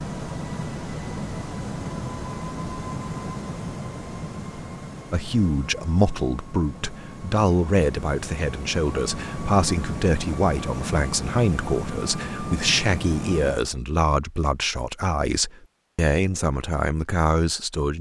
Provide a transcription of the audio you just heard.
A huge, mottled brute, dull red about the head and shoulders, passing to dirty white on the flanks and hindquarters, with shaggy ears and large bloodshot eyes. In summertime the cows stood